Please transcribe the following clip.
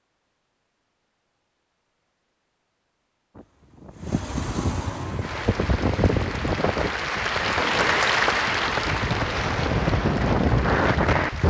(no speech)